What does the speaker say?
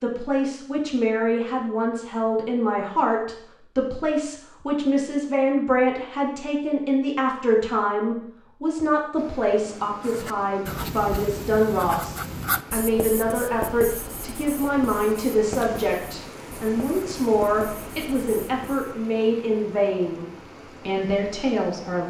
the place which Mary had once held in my heart, the place which Mrs. Van Brandt had taken in the aftertime, was not the place occupied by Miss Dunross. I made another effort to give my mind to the subject, and once more it was an effort made in vain. And their tales are